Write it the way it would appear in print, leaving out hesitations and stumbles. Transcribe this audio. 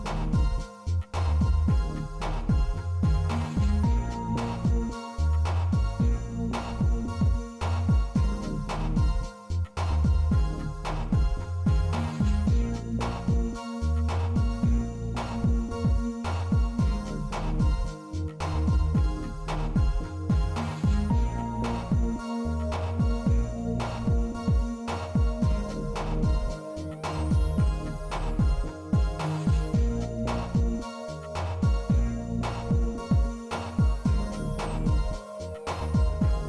(no speech)